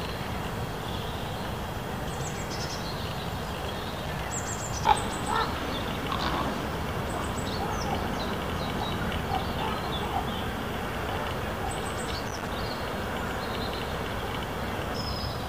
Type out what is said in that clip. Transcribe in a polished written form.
(no speech)